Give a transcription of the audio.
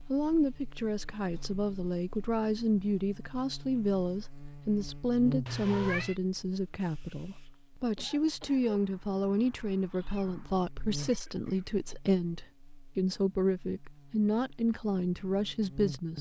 Along the picturesque heights above the lake would rise in beauty the costly villas and the splendid summer residences of capital. But she was too young to follow any train of repellent thought persistently to its end, and soporific, and not inclined to rush his business.